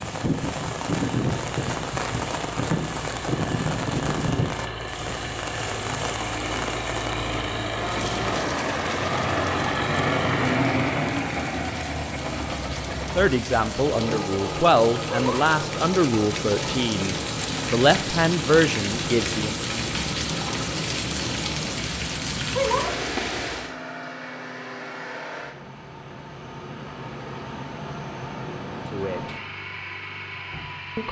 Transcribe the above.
Third example under Rule 12 and the last under Rule 13. The left-hand version gives the to it.